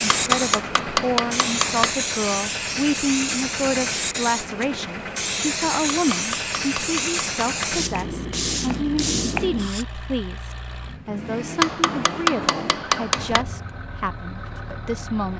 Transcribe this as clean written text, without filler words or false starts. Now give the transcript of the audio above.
instead of a poor, insulted girl weeping in a sort of laceration, he saw a woman completely self-possessed and even exceedingly pleased, as though something agreeable had just happened at this moment.